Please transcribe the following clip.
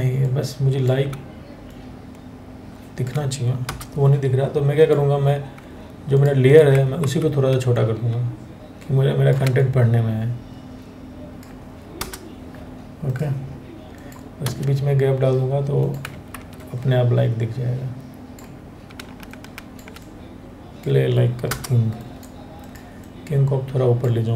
बस मुझे लाइक दिखना चाहिए, तो वो नहीं दिख रहा। तो मैं क्या करूँगा, मैं जो मेरा लेयर है मैं उसी को थोड़ा सा छोटा कर दूँगा कि मुझे मेरा कंटेंट पढ़ने में है। ओके, उसके बीच में गैप डाल दूँगा तो अपने आप लाइक दिख जाएगा। प्ले लाइक का किंग को थोड़ा ऊपर ले जाऊँ।